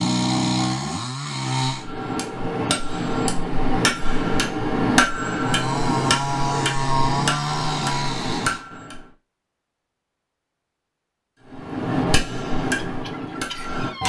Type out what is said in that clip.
(no speech)